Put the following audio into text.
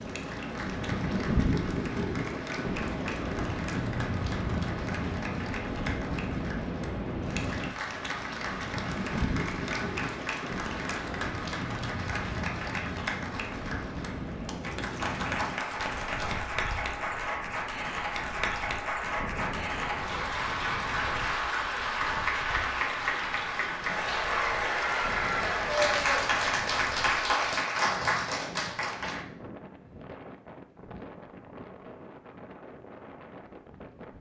(no speech)